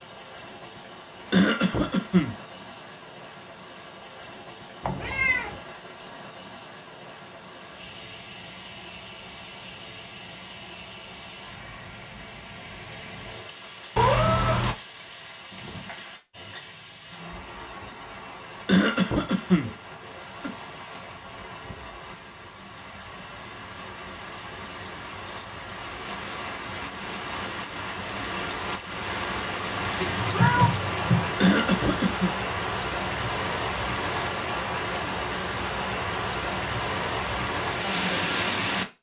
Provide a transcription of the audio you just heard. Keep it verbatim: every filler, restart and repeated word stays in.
(no speech)